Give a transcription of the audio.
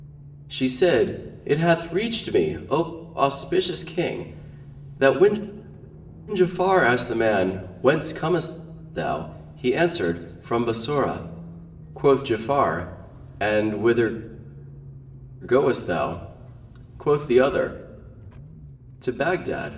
She said, "It hath reached me, O auspicious King, that when Ja'afar asked the man, 'Whence comest thou?' he answered, 'From Bassorah.' Quoth Ja'afar, 'And whither goest thou?' Quoth the other, 'To Baghdad.'